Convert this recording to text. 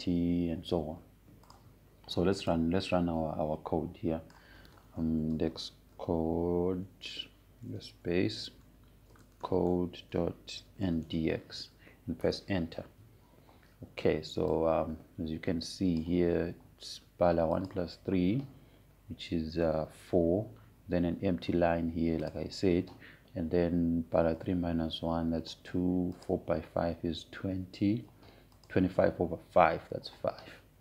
t and so on. So let's run our code here. Index code space code.ndx and press enter. Okay, so as you can see here, it's Bala 1 plus 3, which is 4, then an empty line here like I said, and then Bala 3 minus 1, that's 2, 4 by 5 is 20, 25 over 5, that's 5.